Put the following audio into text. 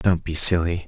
Don't be silly.